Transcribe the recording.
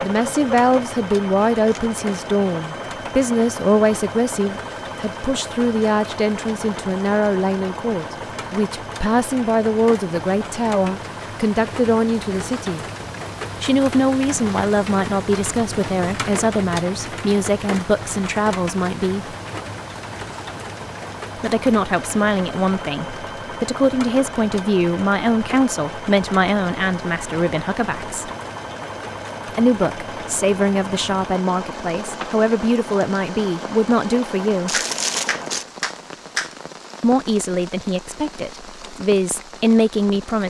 The massive valves had been wide open since dawn. Business, always aggressive, had pushed through the arched entrance into a narrow lane and court, which, passing by the walls of the great tower, conducted on into the city. She knew of no reason why love might not be discussed with Eric, as other matters, music and books and travels, might be. But I could not help smiling at one thing, that according to his point of view, my own counsel meant my own and Master Ribbon Huckaback's. A new book, savouring of the shop and marketplace, however beautiful it might be, would not do for you. More easily than he expected, viz., in making me promise